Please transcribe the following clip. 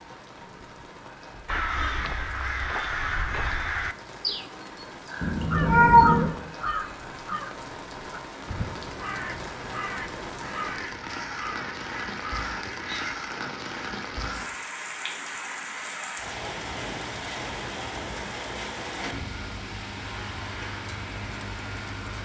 (no speech)